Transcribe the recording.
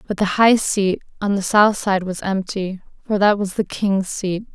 but the high seat on the south side was empty, for that was the king's seat.